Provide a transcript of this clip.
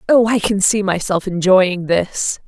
Oh, I can see myself enjoying this.